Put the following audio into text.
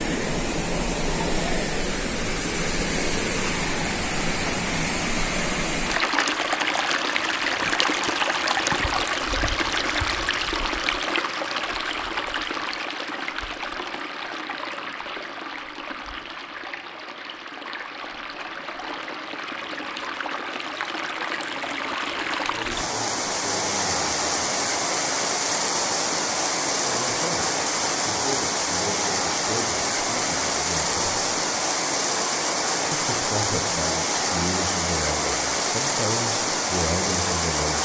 Sometimes the elders of the Lord